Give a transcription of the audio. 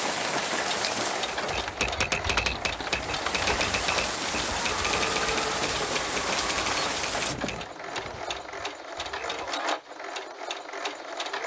(no speech)